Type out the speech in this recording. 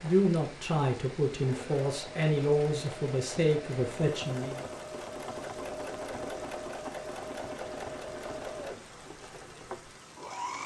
Do not try to put in force any laws for the sake of fetching me.